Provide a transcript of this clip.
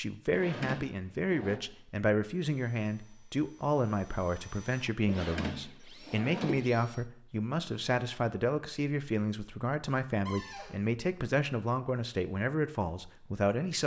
you very happy and very rich, and by refusing your hand, do all in my power to prevent your being otherwise. In making me the offer, you must have satisfied the delicacy of your feelings with regard to my family, and may take possession of Longbourn estate whenever it falls, without any